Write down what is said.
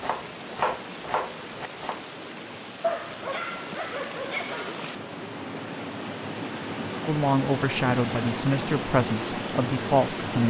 Long overshadowed by the sinister presence of the false and